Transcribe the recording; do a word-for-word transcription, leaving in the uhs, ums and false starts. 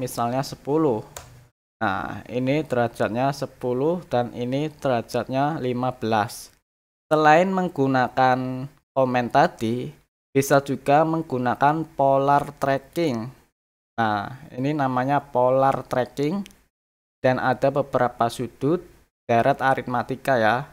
misalnya sepuluh. Nah, ini derajatnya sepuluh dan ini derajatnya lima belas. Selain menggunakan komen tadi, bisa juga menggunakan polar tracking. Nah, ini namanya polar tracking dan ada beberapa sudut deret aritmatika ya.